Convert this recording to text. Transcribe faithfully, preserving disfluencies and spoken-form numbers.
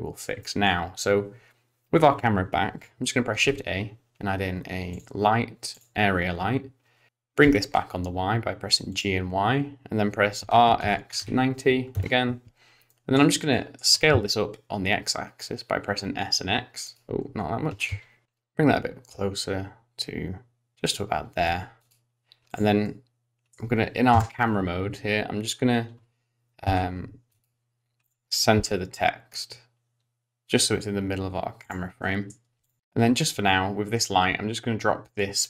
we'll fix now. So with our camera back, I'm just going to press Shift A and add in a light, area light. Bring this back on the Y by pressing G and Y, and then press R X ninety again. And then I'm just going to scale this up on the X axis by pressing S and X. Oh, not that much. Bring that a bit closer to just to about there. And then I'm going to, in our camera mode here, I'm just going to um, center the text just so it's in the middle of our camera frame. And then just for now, with this light, I'm just going to drop this